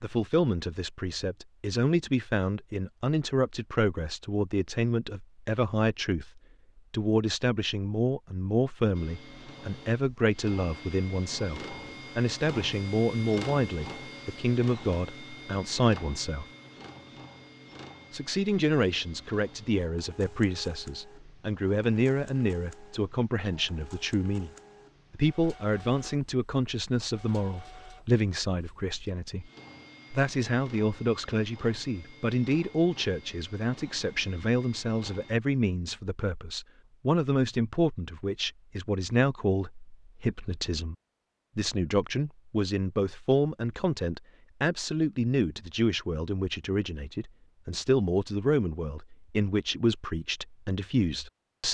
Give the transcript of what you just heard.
The fulfillment of this precept is only to be found in uninterrupted progress toward the attainment of ever higher truth, toward establishing more and more firmly an ever greater love within oneself, and establishing more and more widely the kingdom of God outside oneself. Succeeding generations corrected the errors of their predecessors and grew ever nearer and nearer to a comprehension of the true meaning. The people are advancing to a consciousness of the moral, living side of Christianity. That is how the Orthodox clergy proceed, but indeed all churches without exception avail themselves of every means for the purpose, one of the most important of which is what is now called hypnotism. This new doctrine was in both form and content absolutely new to the Jewish world in which it originated, and still more to the Roman world, in which it was preached and diffused.